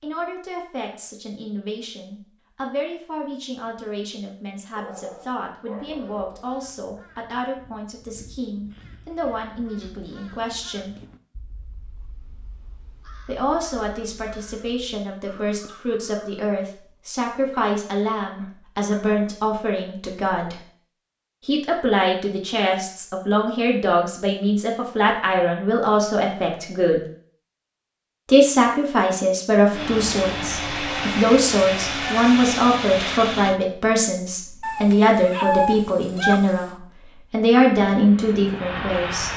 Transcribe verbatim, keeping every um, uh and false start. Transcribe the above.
In order to effect such an innovation, a very far-reaching alteration of men's habits of thought would be involved also at other points of the scheme than the one immediately in question. They also at this participation of the first fruits of the earth sacrifice a lamb as a burnt offering to God. Heat applied to the chests of long-haired dogs by means of a flat iron will also effect good. These sacrifices were of two sorts. Of those sorts, one was offered for private persons, and the other for the people in general, and they are done in two different ways.